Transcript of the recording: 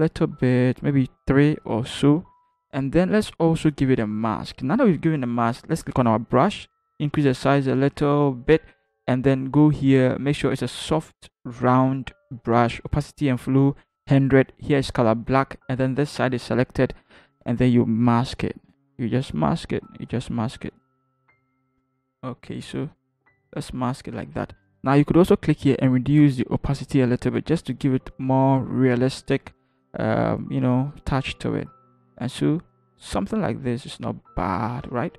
little bit, maybe 3 or so. And then let's also give it a mask. Now that we've given a mask, let's click on our brush, increase the size a little bit, and then go here, make sure it's a soft round brush, opacity and flow 100. Here is color black, and then this side is selected, and then you mask it. You just mask it. Okay, so let's mask it like that. Now you could also click here and reduce the opacity a little bit, just to give it more realistic touch to it. And so something like this is not bad, right?